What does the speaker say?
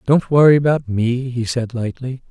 "Don't worry about me," he said lightly.